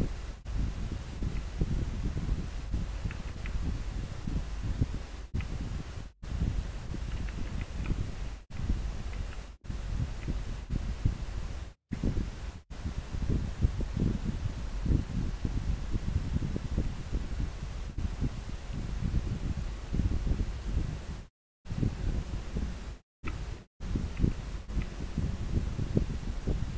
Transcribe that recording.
(no speech)